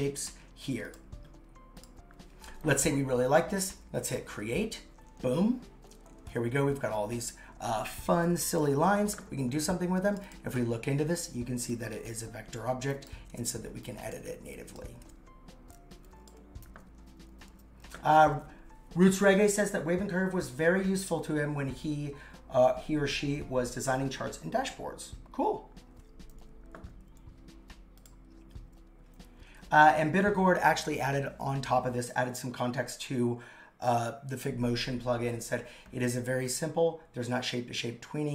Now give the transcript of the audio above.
shapes here. Let's say we really like this. Let's hit create. Boom. Here we go. We've got all these fun, silly lines. We can do something with them. If we look into this, you can see that it is a vector object, and so that we can edit it natively. Roots Reggae says that Wave and Curve was very useful to him when he or she was designing charts and dashboards. Cool. And Bittergourd actually added on top of this, added some context to the Figmotion plugin and said it is a very simple, there's not shape-to-shape tweening.